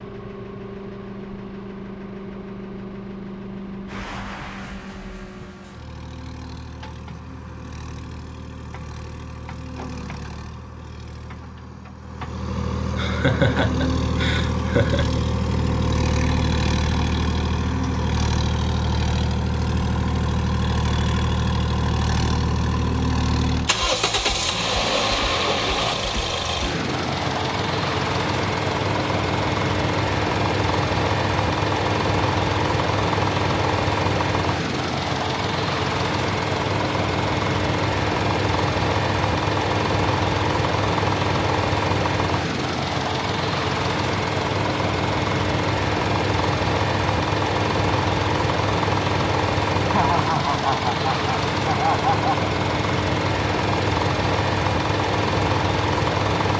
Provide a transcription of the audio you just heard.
(no speech)